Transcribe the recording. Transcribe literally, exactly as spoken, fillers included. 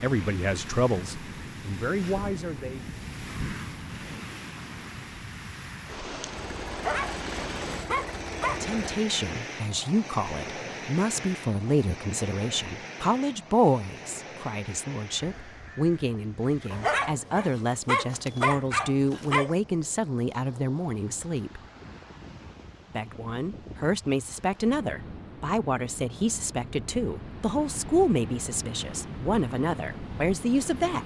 Everybody has troubles, and very wise are they. Temptation, as you call it, must be for later consideration. College boys, cried his lordship, winking and blinking, as other less majestic mortals do when awakened suddenly out of their morning sleep. Suspect one, Hurst may suspect another. Bywater said he suspected two. The whole school may be suspicious, one of another. Where's the use of that?